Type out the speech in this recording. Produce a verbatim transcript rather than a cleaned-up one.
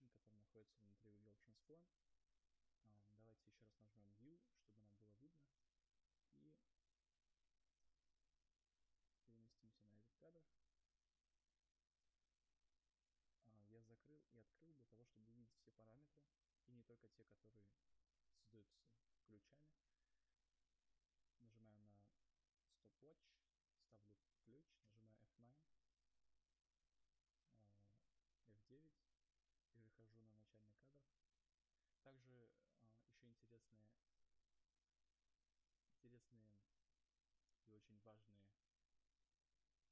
который находится внутри Wheel Options Form. Давайте еще раз нажмем View, чтобы нам было видно. И переместимся на этот кадр. Я закрыл и открыл для того, чтобы увидеть все параметры, и не только те, которые создаются ключами. Нажимаю на Stopwatch, ставлю ключ, нажимаю эф девять, эф девять, перехожу на начальный кадр. Также еще интересные, интересные и очень важные